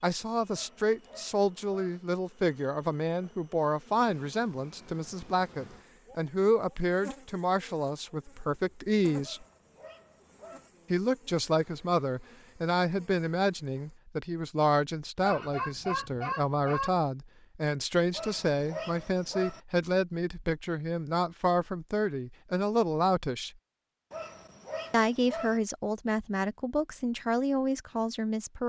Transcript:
I saw the straight, soldierly little figure of a man who bore a fine resemblance to Mrs. Blackett, and who appeared to marshal us with perfect ease. He looked just like his mother, and I had been imagining that he was large and stout like his sister, Elmira Todd, and, strange to say, my fancy had led me to picture him not far from 30 and a little loutish. I gave her his old mathematical books, and Charlie always calls her Miss Perot.